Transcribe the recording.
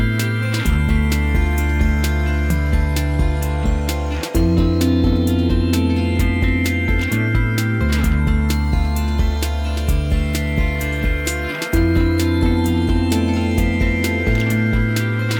(no speech)